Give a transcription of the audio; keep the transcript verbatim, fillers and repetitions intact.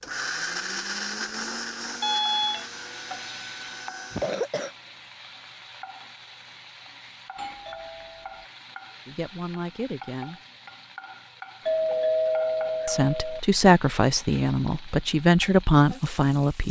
You get one like it again. Sent to sacrifice the animal, but she ventured upon a final appeal.